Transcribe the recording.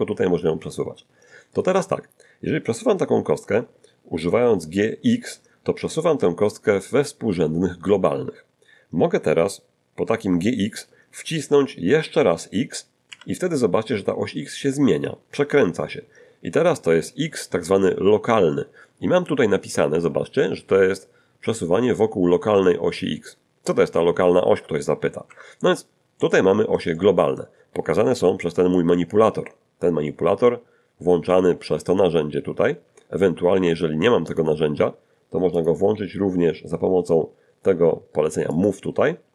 to tutaj można ją przesuwać. To teraz tak, jeżeli przesuwam taką kostkę, używając GX, to przesuwam tę kostkę we współrzędnych globalnych. Mogę teraz po takim GX wcisnąć jeszcze raz X i wtedy zobaczcie, że ta oś X się zmienia, przekręca się. I teraz to jest X tak zwany lokalny. I mam tutaj napisane, zobaczcie, że to jest przesuwanie wokół lokalnej osi X. Co to jest ta lokalna oś, ktoś zapyta. No więc tutaj mamy osie globalne. Pokazane są przez ten mój manipulator. Ten manipulator włączany przez to narzędzie tutaj. Ewentualnie, jeżeli nie mam tego narzędzia, to można go włączyć również za pomocą tego polecenia Move tutaj.